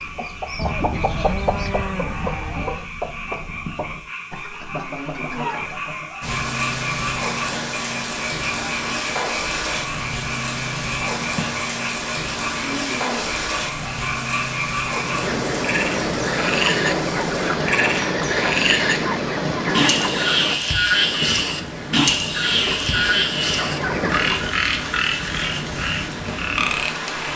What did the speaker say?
(no speech)